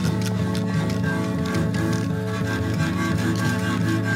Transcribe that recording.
(no speech)